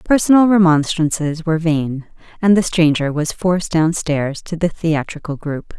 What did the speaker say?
Personal remonstrances were vain, and the stranger was forced downstairs to the theatrical group.